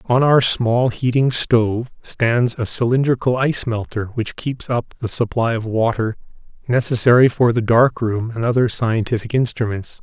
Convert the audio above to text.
On our small heating stove stands a cylindrical ice melter which keeps up the supply of water necessary for the darkroom and other scientific instruments.